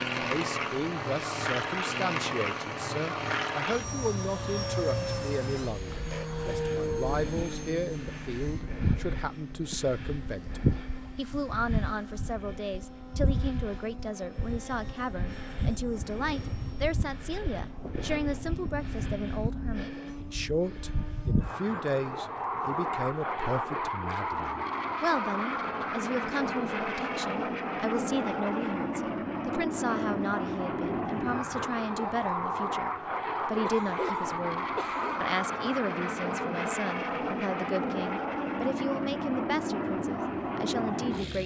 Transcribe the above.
case being thus circumstantiated, sir, I hope you will not interrupt me any longer, lest my rivals here in the field should happen to circumvent me." He flew on and on for several days, till he came to a great desert, where he saw a cavern, and to his delight there sat Celia, sharing the simple breakfast of an old hermit. In short, in a few days he became a perfect madman. "Well, Bunny, as you have come to me for protection, I will see that nobody hurts you." The prince saw how naughty he had been, and promised to try and do better in the future. But he did not keep his word. "Not ask either of these things for my son," replied the good king. "But if you will make him the best of princes, I shall indeed be grateful."